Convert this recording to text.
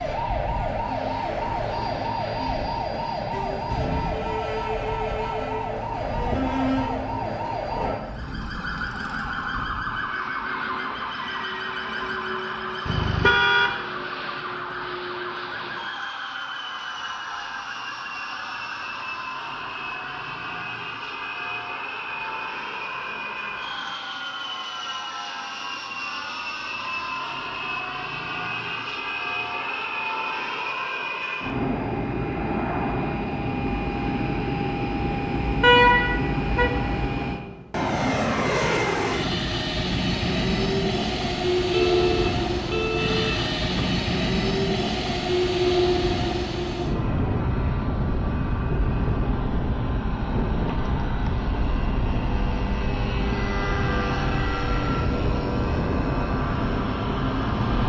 (no speech)